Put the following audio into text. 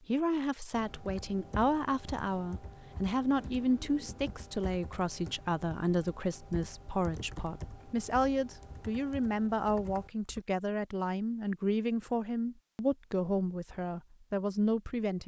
Here I have sat waiting hour after hour, and have not even 2 sticks to lay across each other under the Christmas porridge pot. Miss Elliot, do you remember our walking together at Lyme, and grieving for him? I would go home with her, there was no preventing